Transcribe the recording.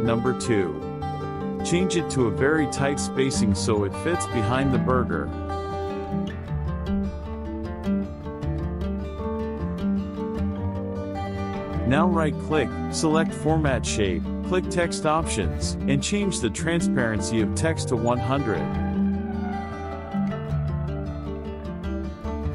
Number 2. Change it to a very tight spacing so it fits behind the burger. Now right-click, select Format Shape, click Text Options, and change the transparency of text to 100.